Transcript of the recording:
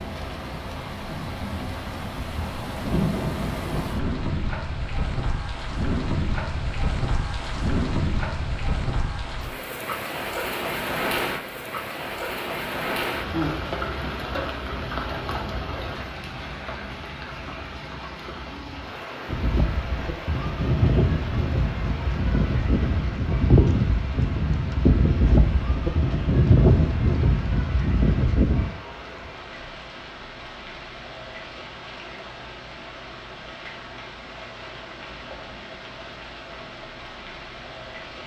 (no speech)